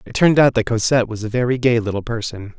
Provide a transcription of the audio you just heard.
It turned out that Cosette was a very gay little person.